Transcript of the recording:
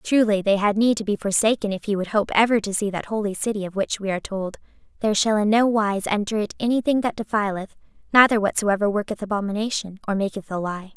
Truly they had need to be forsaken if he would hope ever to see that holy city of which we are told, There shall in no wise enter it anything that defileth, neither whatsoever worketh abomination, or maketh a lie.